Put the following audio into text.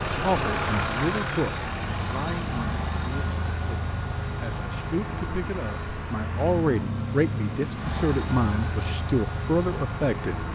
Alfred was a little book lying on the table before me. As I stooped to pick it up, my already greatly disconcerted mind was still further affected